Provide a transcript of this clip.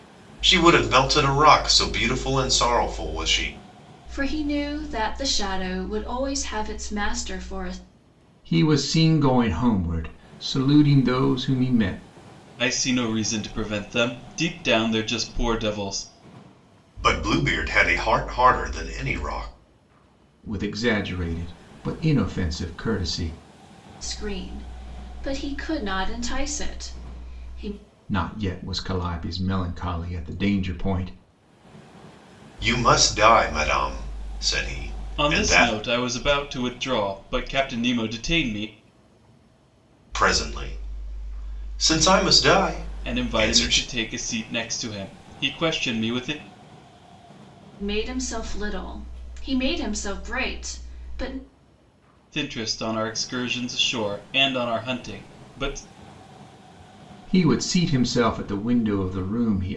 She would have melted a rock, so beautiful and sorrowful was she. For he knew that the shadow would always have its master for a... He was seen going homeward, saluting those whom he met. I see no reason to prevent them. Deep down they're just poor devils. But Bluebeard had a heart harder than any rock. With exaggerated but inoffensive courtesy. Screamed, but he could not entice it. Not yet was Calliope's melancholy at the danger point. You must die, madame, said he. On this note I was about to withdraw, but Captain Nemo detained me. Presently. Since I must die, and invited me to take a seat next to him. He questioned me with it. Made himself little. He made himself great, but... interest on our excursions ashore and on our hunting, but... He would seat himself at the window of the room he